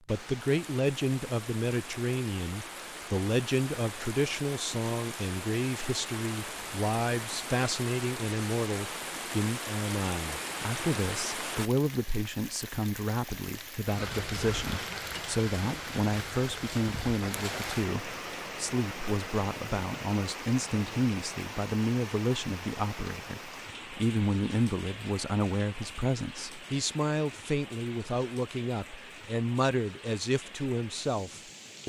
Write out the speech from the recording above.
But the great legend of the Mediterranean, the legend of traditional song and grave history, lives fascinating and immortal in our mind. After this, the will of the patient succumbed rapidly to that of the physician, so that, when I first became acquainted with the two, sleep was brought about almost instantaneously by the mere volition of the operator, even when the invalid was unaware of his presence. He smiled faintly without looking up, and muttered as if to himself,